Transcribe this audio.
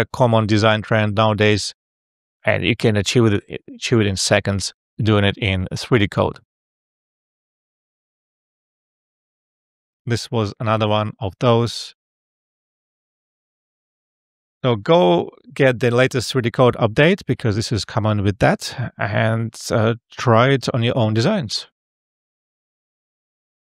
a common design trend nowadays, and you can achieve it in seconds doing it in 3D code. This was another one of those. So go get the latest 3D code update, because this is common with that, and try it on your own designs.